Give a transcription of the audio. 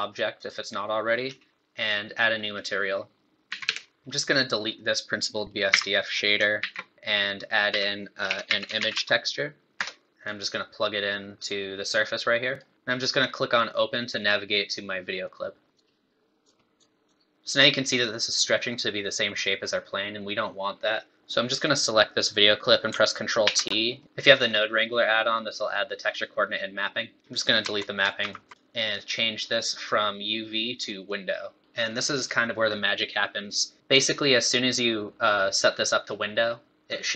object if it's not already, and add a new material. I'm just going to delete this Principled BSDF shader and add in an image texture. I'm just going to plug it into the surface right here. And I'm just going to click on Open to navigate to my video clip. So now you can see that this is stretching to be the same shape as our plane, and we don't want that. So I'm just going to select this video clip and press Ctrl-T. If you have the Node Wrangler add-on, this will add the texture coordinate and mapping. I'm just going to delete the mapping and change this from UV to window. And this is kind of where the magic happens. Basically, as soon as you set this up to window, it should